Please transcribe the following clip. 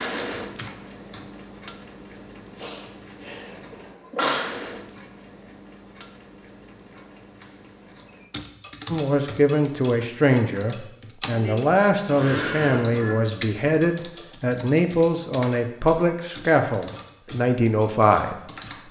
Was given to a stranger, and the last of his family was beheaded at Naples on a public scaffold. 1905.